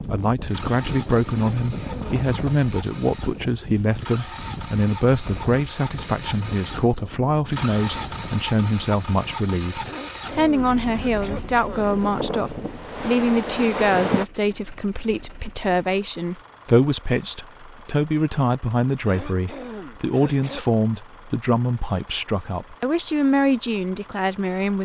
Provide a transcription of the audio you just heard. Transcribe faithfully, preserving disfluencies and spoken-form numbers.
A light has gradually broken on him. He has remembered at what butcher's he left them, and in a burst of grave satisfaction he has caught a fly off his nose and shown himself much relieved. Turning on her heel, the stout girl marched off, leaving the two girls in a state of complete perturbation. Though was pitched, Toby retired behind the drapery. The audience formed, the drum and pipes struck up. "I wish you a merry June," declared Miriam with